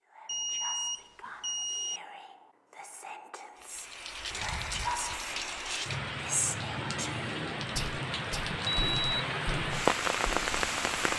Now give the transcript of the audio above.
(no speech)